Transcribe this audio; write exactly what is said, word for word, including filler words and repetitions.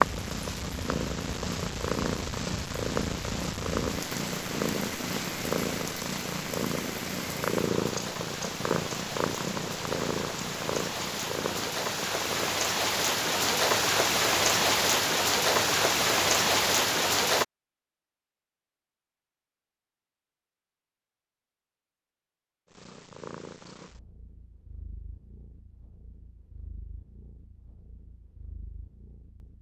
(no speech)